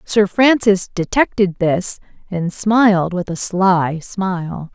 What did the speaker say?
Sir Francis detected this and smiled with a sly smile.